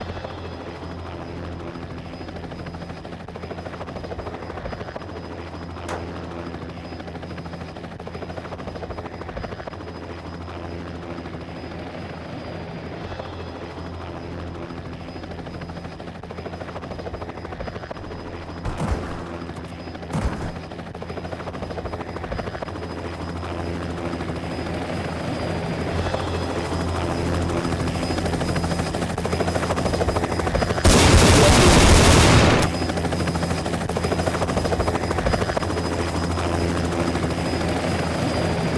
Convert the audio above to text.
(no speech)